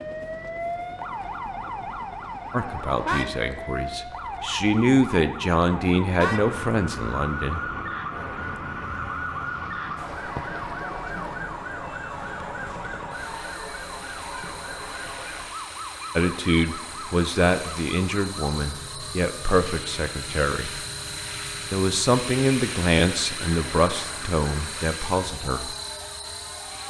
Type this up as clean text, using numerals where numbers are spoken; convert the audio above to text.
About these inquiries, she knew that John Dean had no friends in London. Attitude was that of the injured woman, yet perfect secretary. There was something in the glance and the brusque tone that puzzled her.